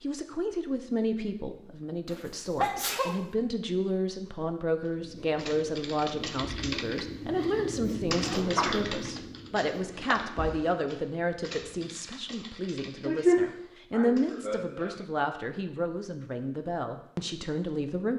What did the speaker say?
He was acquainted with many people of many different sorts, and had been to jewelers and pawnbrokers, gamblers and lodging house keepers, and had learned some things to his purpose. But it was capped by the other with a narrative that seemed specially pleasing to the listener. In the midst of a burst of laughter, he rose and rang the bell, and she turned to leave the room.